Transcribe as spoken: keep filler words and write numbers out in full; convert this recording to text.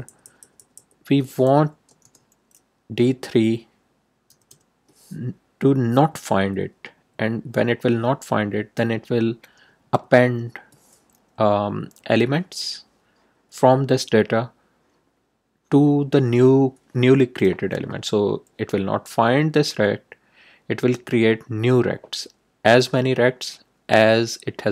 we want D three to not find it, and when it will not find it, then it will append um, elements from this data to the new newly created element. So it will not find this rect, it will create new rects, as many rects as it has